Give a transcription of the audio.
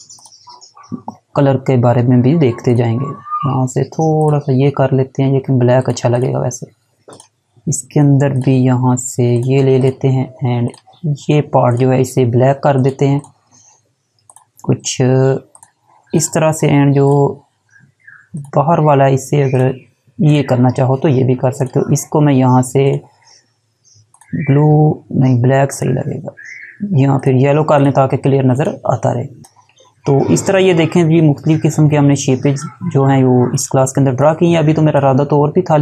Colour के बारे में भी देखते जाएंगे। यहाँ से थोड़ा सा ये कर लेते हैं, लेकिन ब्लैक अच्छा लगेगा वैसे। इसके अंदर भी यहाँ से ये ले लेते हैं एंड ये पार्ट जो है इसे ब्लैक कर देते हैं कुछ इस तरह से। एंड जो बाहर वाला है इसे अगर ये करना चाहो तो ये भी कर सकते हो। इसको मैं यहाँ से ब्लू नहीं ब्लैक सही लगेगा, यहाँ फिर येलो कर लें ताकि क्लियर नज़र आता रहे। तो इस तरह ये देखें, ये मुख्तलिफ़ किस्म के हमने शेपेज जो हैं वो इस क्लास के अंदर ड्रा की हैं। अभी तो मेरा इरादा तो और भी था,